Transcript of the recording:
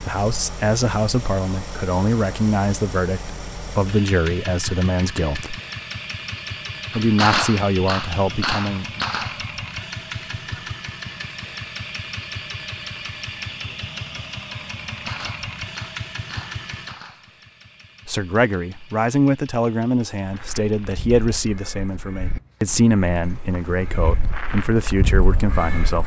The House, as a House of Parliament, could only recognize the verdict of the jury as to the man's guilt. I do not see how you want to help becoming... Sir Gregory, rising with the telegram in his hand, stated that he had received the same information. He had seen a man in a grey coat, and for the future would confine himself